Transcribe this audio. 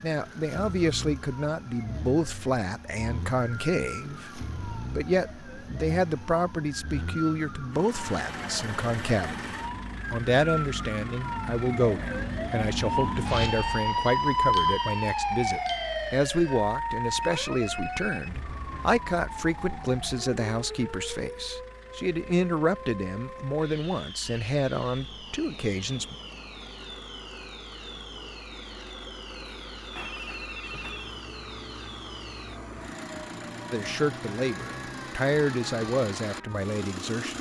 Now, they obviously could not be both flat and concave, but yet they had the properties peculiar to both flatness and concavity. On that understanding, I will go now, and I shall hope to find our friend quite recovered at my next visit. As we walked, and especially as we turned, I caught frequent glimpses of the housekeeper's face. She had interrupted them more than once, and had on 2 occasions shirked the labor, tired as I was after my late exertion.